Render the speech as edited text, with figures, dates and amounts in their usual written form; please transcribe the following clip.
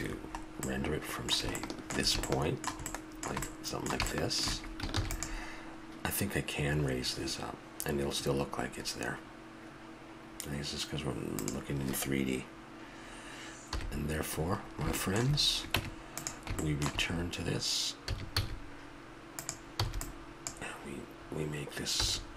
to render it from, say, this point, like something like this, I think I can raise this up and it'll still look like it's there. I think it's just because we're looking in 3D. And therefore, my friends, we return to this. And we make this